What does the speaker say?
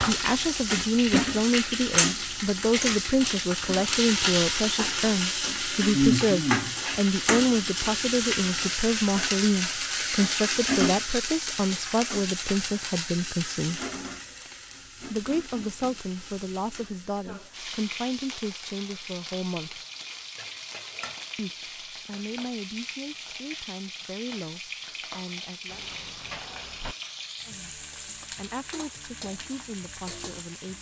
The ashes of the genie were thrown into the air, but those of the princess were collected into a precious urn to be preserved, and the urn was deposited in a superb mausoleum, constructed for that purpose on the spot where the princess had been consumed. The grief of the sultan for the loss of his daughter confined him to his chamber for a whole month. I made my obeisance 3 times very low, and afterwards took my seat in the posture of an